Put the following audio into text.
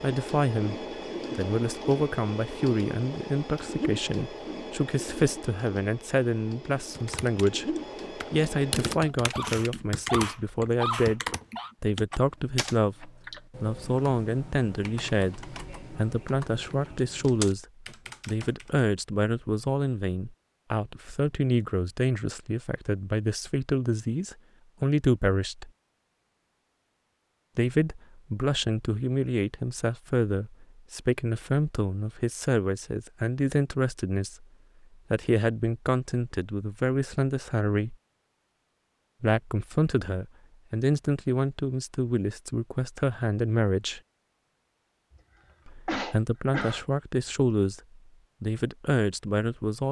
I defy him. Then Willis, overcome by fury and intoxication, shook his fist to heaven and said in blasphemous language, "Yes, I defy God to carry off my slaves before they are dead." David talked of his love so long and tenderly shed, and the planter shrugged his shoulders. David urged, but it was all in vain. Out of 30 Negroes dangerously affected by this fatal disease, only 2 perished. David, blushing to humiliate himself further, spake in a firm tone of his services and disinterestedness, that he had been contented with a very slender salary. Black confronted her, and instantly went to Mr. Willis to request her hand in marriage. And the planter shrugged his shoulders. David urged, but it was all